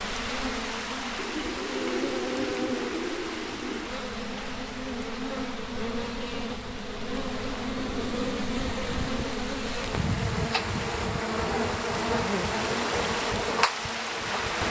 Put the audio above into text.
(no speech)